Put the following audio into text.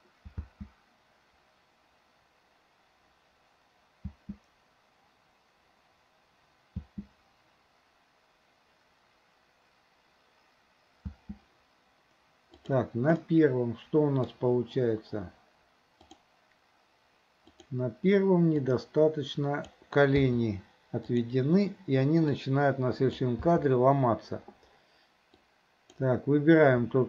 Так, на первом что у нас получается? На первом недостаточно колени отведены, и они начинают на следующем кадре ломаться. Так, выбираем